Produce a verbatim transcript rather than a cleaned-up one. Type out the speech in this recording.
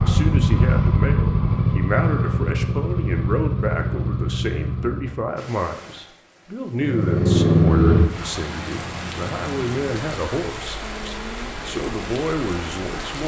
As soon as he had the mail, he mounted a fresh pony and rode back over the same thirty-five miles. Bill knew that somewhere in the vicinity, the highwayman had a horse, so the boy was once